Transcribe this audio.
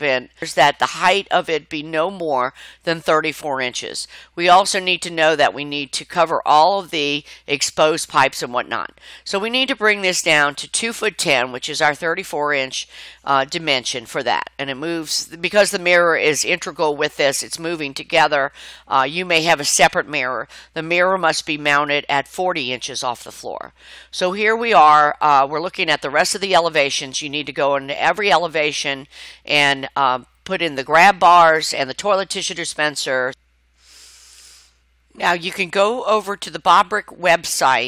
is that the height of it be no more than 34 inches. We also need to know that we need to cover all of the exposed pipes and whatnot. So we need to bring this down to 2'10", which is our 34-inch dimension for that. And it moves, because the mirror is integral with this, it's moving together. You may have a separate mirror. The mirror must be mounted at 40 inches off the floor. So here we are. We're looking at the rest of the elevations. You need to go into every elevation and put in the grab bars and the toilet tissue dispenser. Now you can go over to the Bobrick website